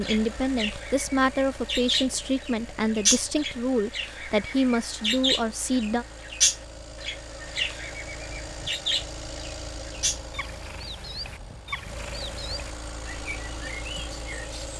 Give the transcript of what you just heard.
independent, this matter of a patient's treatment and the distinct rule that he must do or see done.